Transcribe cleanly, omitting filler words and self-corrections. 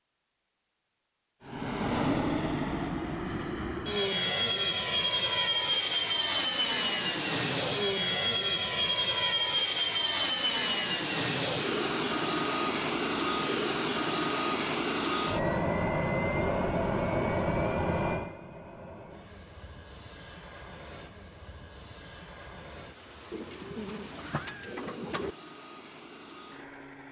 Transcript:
(no speech)